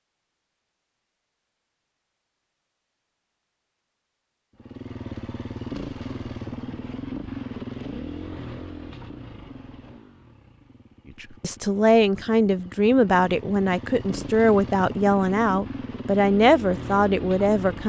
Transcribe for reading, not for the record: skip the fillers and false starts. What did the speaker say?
Used to lay and kind of dream about it when I couldn't stir without yelling out, but I never thought it would ever come.